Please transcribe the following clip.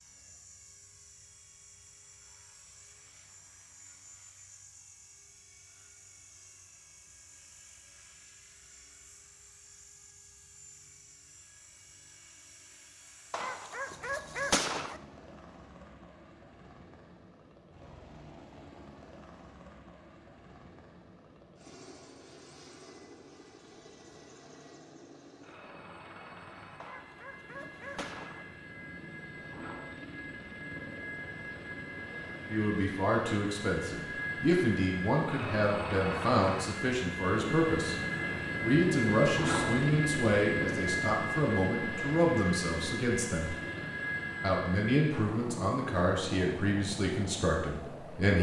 It would be far too expensive, if indeed one could have been found sufficient for his purpose. Reeds and rushes swing and sway as they stop for a moment to rub themselves against them. Out many improvements on the cars he had previously constructed, and